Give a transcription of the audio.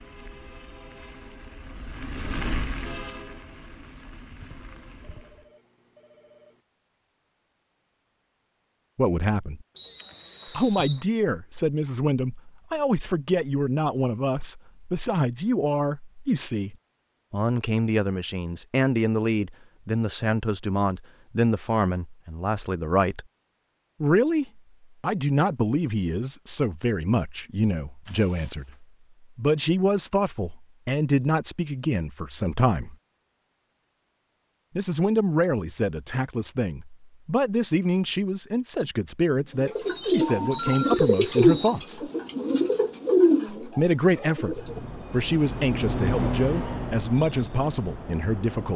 What would happen? "Oh, my dear," said Mrs. Wyndham, "I always forget you are not one of us. Besides, you are, you see." On came the other machines, Andy in the lead, then the Santos Dumont, then the Farman, and lastly the Wright. "Really? I do not believe he is so very much, you know," Joe answered. But she was thoughtful, and did not speak again for some time. Mrs. Wyndham rarely said a tactless thing, but this evening she was in such good spirits that she said what came uppermost in her thoughts. Made a great effort, for she was anxious to help Joe as much as possible in her difficulty.